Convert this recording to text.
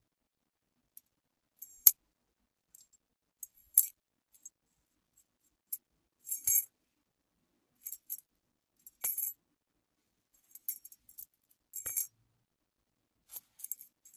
(no speech)